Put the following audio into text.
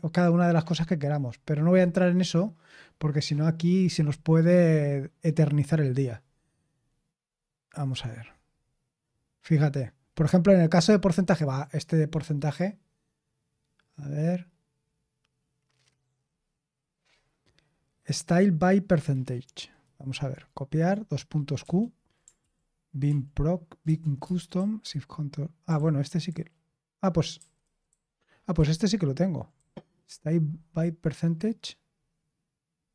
cada una de las cosas que queramos. Pero no voy a entrar en eso porque si no aquí se nos puede eternizar el día. Vamos a ver. Fíjate. Por ejemplo, en el caso de porcentaje, va este de porcentaje. A ver. Style by percentage. Vamos a ver. Copiar, 2 puntos Q. Bin proc, bin custom, shift control. Ah, bueno, este sí que... pues este sí que lo tengo. Style by percentage.